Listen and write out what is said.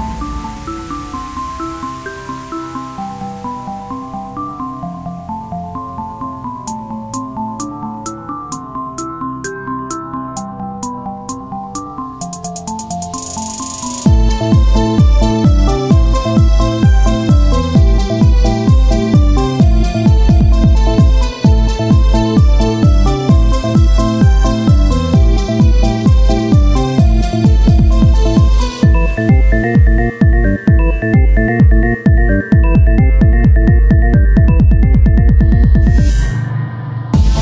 (no speech)